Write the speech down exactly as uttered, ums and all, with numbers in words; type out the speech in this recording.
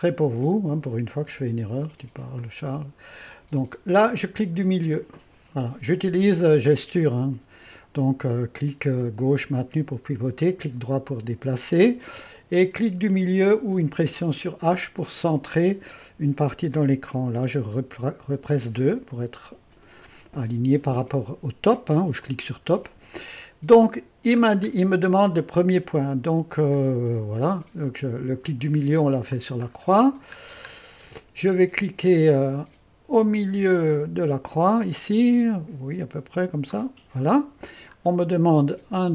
Prêt pour vous, hein, pour une fois que je fais une erreur, tu parles, Charles. Donc là, je clique du milieu. Voilà, j'utilise euh, gesture. Hein. Donc, euh, clic euh, gauche maintenu pour pivoter, clic droit pour déplacer, et clic du milieu ou une pression sur H pour centrer une partie dans l'écran. Là, je repre represse deux pour être aligné par rapport au top, hein, où je clique sur top. Donc, il, m'a dit, il me demande le premier point. Donc, euh, voilà, donc je, le clic du milieu, on l'a fait sur la croix. Je vais cliquer euh, au milieu de la croix, ici, oui, à peu près comme ça, voilà. On me demande un,